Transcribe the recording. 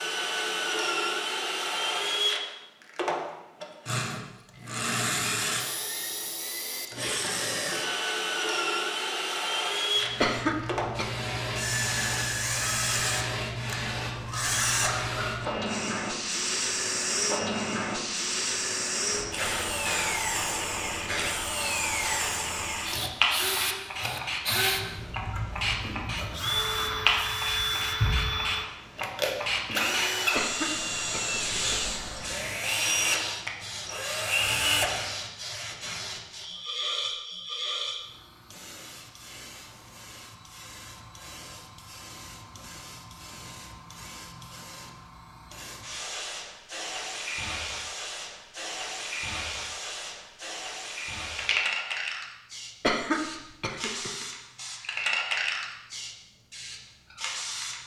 (no speech)